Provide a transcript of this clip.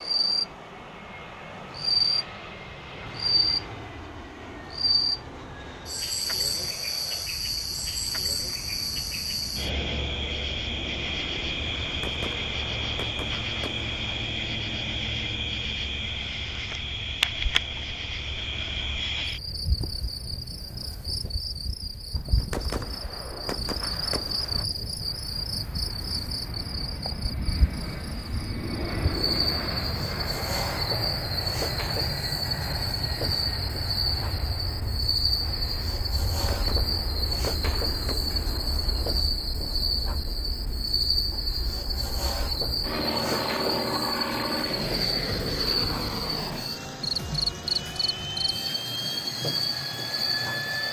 (no speech)